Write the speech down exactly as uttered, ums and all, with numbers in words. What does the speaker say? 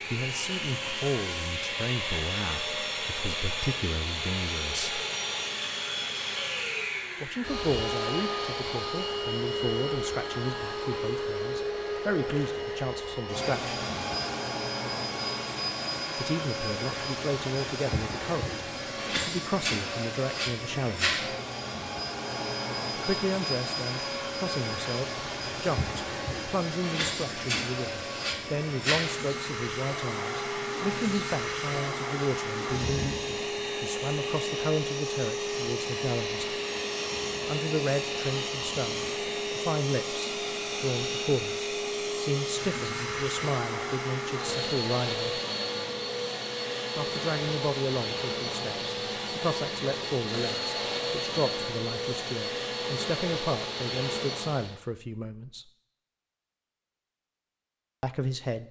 He had a certain cold and tranquil laugh, which was particularly dangerous. "Watching for boars, are you?" said the corporal, bending forward and scratching his back with both hands, very pleased at the chance of some distraction. It even appeared not to be floating altogether with the current, but to be crossing it in the direction of the shallows. He quickly undressed and, crossing himself, jumped, plunging with a splash into the river, then with long strokes of his right arms, lifting his back high out of the water and breathing deeply, he swam across the current of the Terek towards the gallows, under the red trinity stars. The fine lips, drawn at the corners, seemed stiffened into a smile of good-natured subtle writhing. After dragging the body along for a few steps, the Cossacks let fall the legs, which dropped with a lifeless jerk, and stepping apart they then stood silent for a few moments. The back of his head